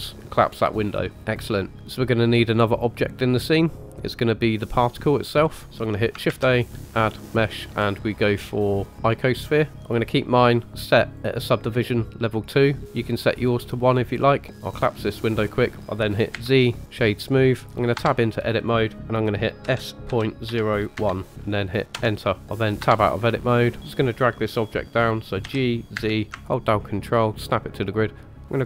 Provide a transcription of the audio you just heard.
collapse that window. Excellent. So we're going to need another object in the scene. It's going to be the particle itself. So I'm going to hit Shift A, add mesh, and we go for icosphere. I'm going to keep mine set at a subdivision level 2. You can set yours to 1 if you like. I'll collapse this window quick. I'll then hit Z, shade smooth. I'm going to tab into edit mode, and I'm going to hit S.01 and then hit enter. I'll then tab out of edit mode. Just going to drag this object down. So G, Z, hold down control, snap it to the grid. I'm going to